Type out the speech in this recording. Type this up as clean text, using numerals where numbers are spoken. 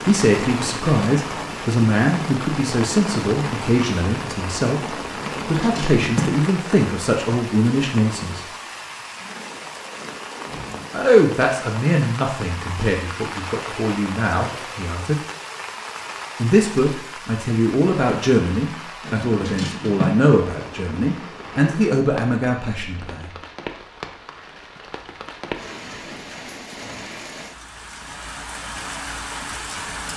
He said he was surprised that a man who could be so sensible occasionally to himself would have patience to even think of such old womanish nonsense. "Oh, that's a mere nothing compared with what we've got for you now," he answered. "In this book I tell you all about Germany, at all events all I know about Germany, and the Oberammergau Passion Play."